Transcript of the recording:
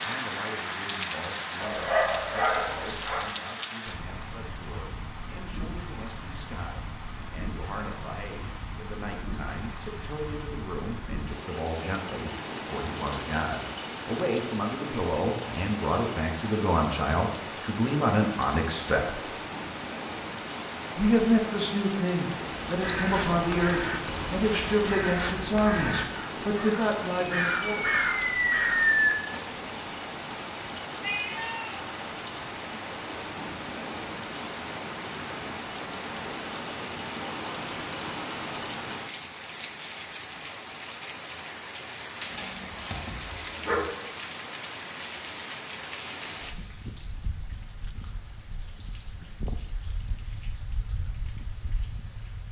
And the lighter the weight involves, feeling the object flow shines out through the handset door and shows the western sky. And Carnify, in the nighttime, tiptoed into the room and took the ball gently, for he was God, away from under the pillow and brought it back to the Dawn Child to gleam on an onyx step. We have met this new thing that has come upon the earth and have striven against its armies, but did not drive them forth.